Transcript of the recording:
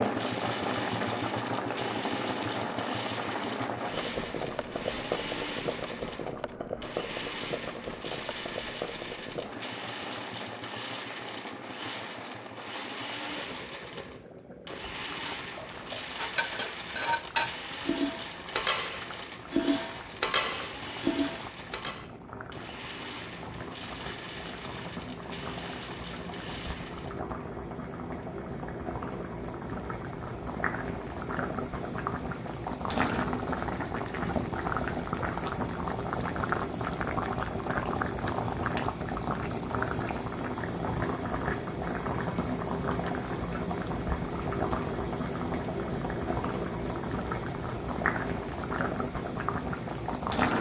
(no speech)